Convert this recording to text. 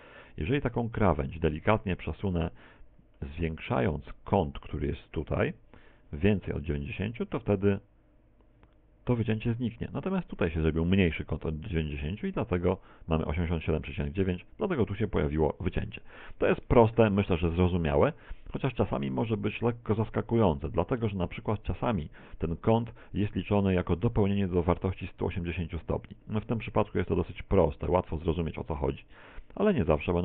Jeżeli taką krawędź delikatnie przesunę, zwiększając kąt, który jest tutaj, więcej od 90, to wtedy to wycięcie zniknie. Natomiast tutaj się zrobił mniejszy kąt od 90 i dlatego mamy 87,9, dlatego tu się pojawiło wycięcie. To jest proste, myślę, że zrozumiałe, chociaż czasami może być lekko zaskakujące, dlatego że na przykład czasami ten kąt jest liczony jako dopełnienie do wartości 180 stopni. W tym przypadku jest to dosyć proste, łatwo zrozumieć, o co chodzi, ale nie zawsze będą